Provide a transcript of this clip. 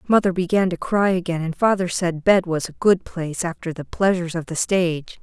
Mother began to cry again, and Father said bed was a good place after the pleasures of the stage.